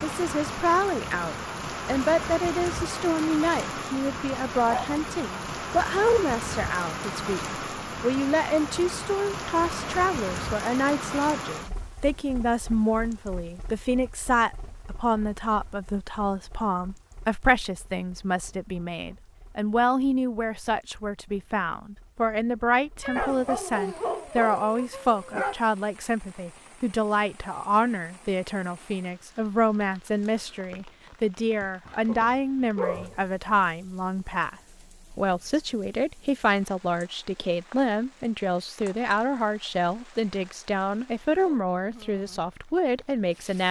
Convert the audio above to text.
This is his prowling out, and but that it is a stormy night, he would be abroad hunting. But how, Master Owl, to speak? Will you let in 2 storm-tossed travelers for a night's lodging? Thinking thus mournfully, the phoenix sat upon the top of the tallest palm. Of precious things must it be made, and well he knew where such were to be found. For in the bright temple of the sun, there are always folk of childlike sympathy who delight to honor the eternal phoenix of romance and mystery, the dear, undying memory of a time long past. Well situated, he finds a large decayed limb and drills through the outer hard shell, then digs down a foot or more through the soft wood and makes a nest.